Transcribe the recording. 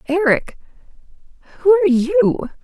Eric, who are you?